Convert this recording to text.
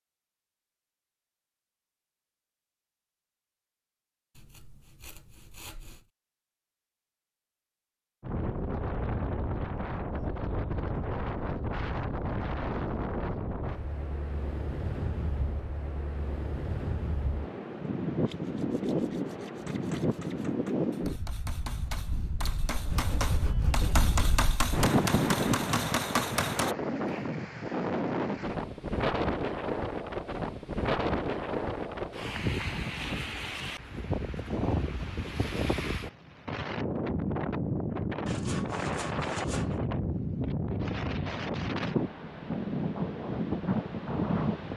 (no speech)